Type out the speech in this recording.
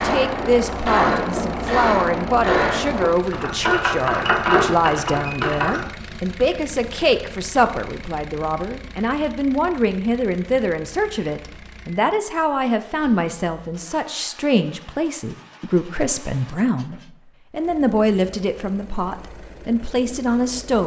Take this pot and some flour and butter and sugar over to the churchyard, which lies down there, and bake us a cake for supper, replied the robber. And I have been wandering hither and thither in search of it, and that is how I have found myself in such strange places. It grew crisp and brown, and then the boy lifted it from the pot and placed it on a stone